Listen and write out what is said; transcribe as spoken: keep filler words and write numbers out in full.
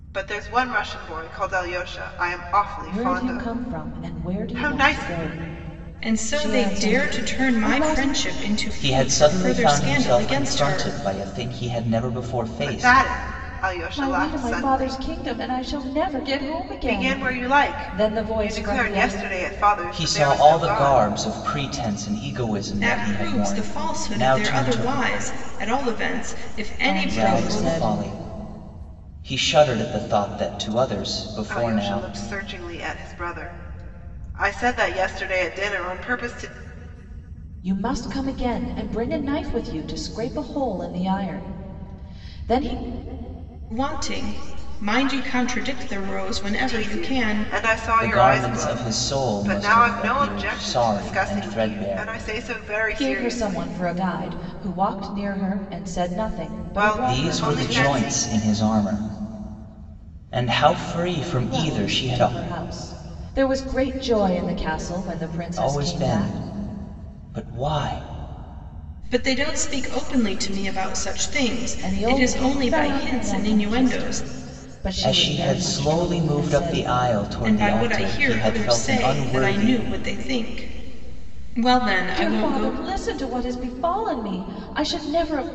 But there's one Russian boy called Alyosha I am awfully where fond of. Where do you come from, and where do you How want nice. to go? And so she they dare to turn my friendship into food. He had suddenly found himself confronted her. by a thing he had never before faced. But that, Alyosha laughed suddenly. I my father's kingdom, and I shall never get home again. Begin where you like. Then the voice you declared yesterday at father's. He saw all the garbs of pretense and egoism that, that he had worn. That proves the falsehood now of their otherwise. At all events, if any proof of folly. He shuddered at the thought that to others, before Alyosha now... looked searchingly at his brother. I said that yesterday at dinner on purpose to... You must come again, and bring a knife with you to scrape a hole in the iron. Then he... Wanting. Mind you contradict the rose whenever you can. And I saw the your eyes glow. of his soul but now I've no objection to discussing with you, and I say so very seriously. Gave her someone for a guide, who walked near her and said nothing. Well, these were the joints in his armor. And how free from well, either she had... her house. There was great joy in the castle when the princess Always came been. back. But why? But they don't speak openly to me about such things. And the it is only by hints and innuendos. But she As she had slowly moved up the aisle toward the altar, he had felt an unworthy... that I knew what they think. Well then, Dear I won't father, go... listen to what has befallen me. I should never have